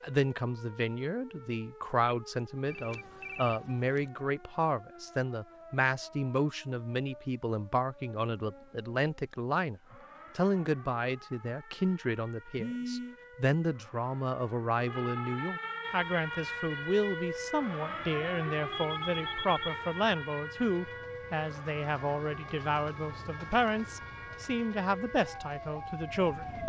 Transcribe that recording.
Then comes the vineyard, the crowd sentiment of merry grape harvest, and the massed emotion of many people embarking on an Atlantic liner, telling goodbye to their kindred on the piers. Then the drama of arrival in New York. I grant this food will be somewhat dear, and therefore very proper for landlords who, as they have already devoured most of the parents, seem to have the best title to the children.